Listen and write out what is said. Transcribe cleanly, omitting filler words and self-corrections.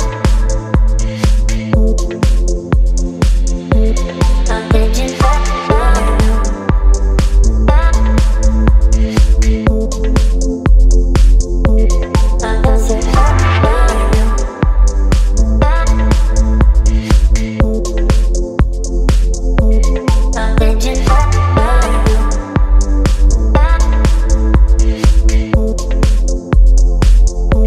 (no speech)